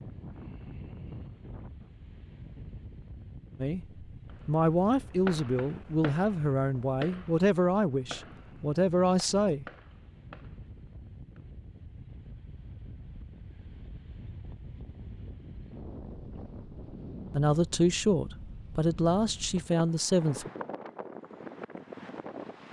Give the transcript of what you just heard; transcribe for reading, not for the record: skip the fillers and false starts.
My wife, Ilsebil, will have her own way, whatever I wish, whatever I say. Another 2 short, but at last she found the 7th.